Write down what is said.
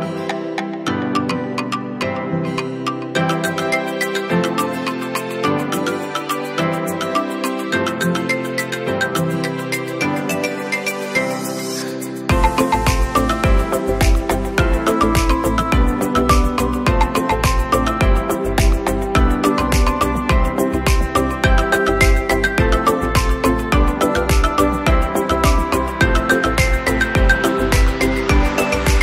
(no speech)